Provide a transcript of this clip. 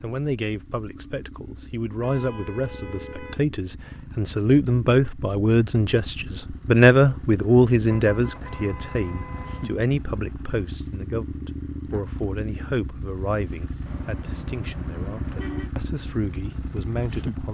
and when they gave public spectacles he would rise up with the rest of the spectators and salute them both by words and gestures. But never with all his endeavours could he attain to any public post in the government, or afford any hope of arriving at distinction thereafter. Crassus Frugi was mounted upon